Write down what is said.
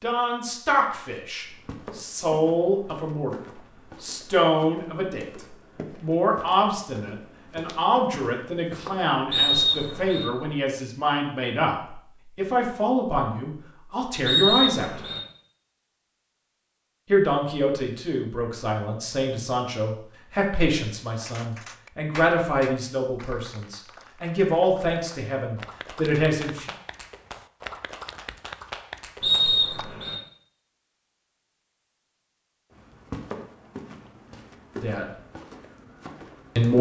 Don Stockfish. Soul of a mortar. Stone of a date. More obstinate and obdurate than a clown asked a favor when he has his mind made up. If I fall upon you, I'll tear your eyes out." Here Don Quixote too broke silence, saying to Sancho, "Have patience, my son, and gratify these noble persons, and give all thanks to heaven that it has